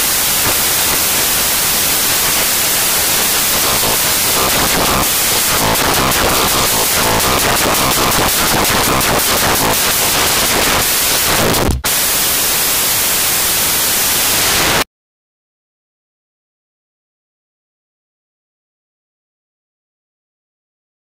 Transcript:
(no speech)